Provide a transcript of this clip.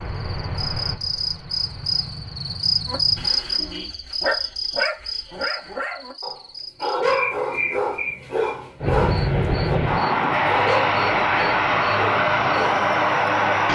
(no speech)